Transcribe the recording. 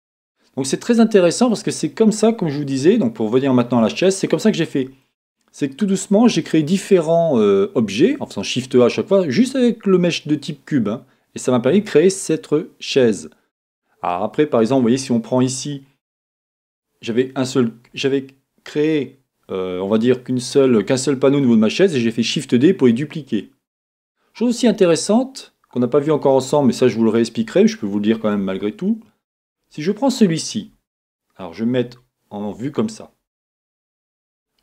Donc c'est très intéressant parce que c'est comme ça, comme je vous disais, donc pour revenir maintenant à la chaise, c'est comme ça que j'ai fait. C'est que tout doucement, j'ai créé différents objets, en faisant Shift A à chaque fois, juste avec le mesh de type cube. Hein, et ça m'a permis de créer cette chaise. Alors après, par exemple, vous voyez, si on prend ici, j'avais créé, on va dire, qu'un seul panneau au niveau de ma chaise, et j'ai fait Shift D pour les dupliquer. Chose aussi intéressante, qu'on n'a pas vu encore ensemble, mais ça je vous le réexpliquerai, mais je peux vous le dire quand même malgré tout. Si je prends celui-ci, alors je vais mettre en vue comme ça.